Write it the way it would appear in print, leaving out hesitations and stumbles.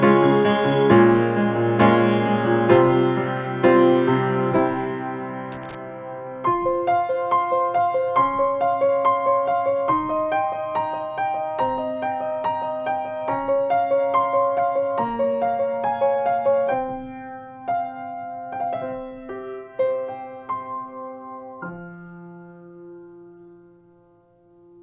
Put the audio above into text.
(no speech)